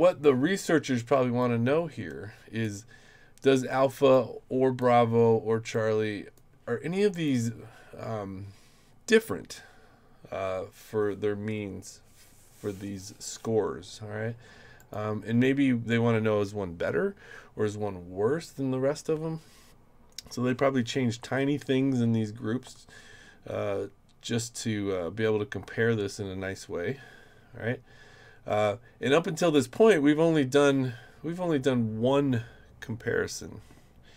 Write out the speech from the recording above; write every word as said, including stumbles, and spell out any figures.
What the researchers probably want to know here is, does Alpha or Bravo or Charlie, are any of these um, different uh, for their means for these scores? All right, um, and maybe they want to know, is one better or is one worse than the rest of them? So they probably change tiny things in these groups uh, just to uh, be able to compare this in a nice way. All right. Uh, and up until this point, we've only done we've only done one comparison.